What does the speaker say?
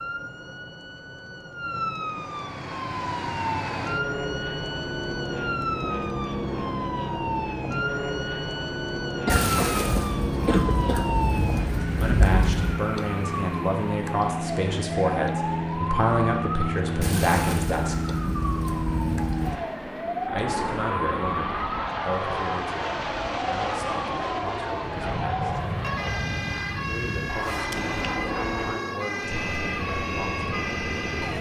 Unabashed, Byrne ran his hand lovingly across the spacious foreheads, and piling up the pictures, put them back in his desk. I used to come out here alone. Now I stopped at the crossroad because I asked. I believe that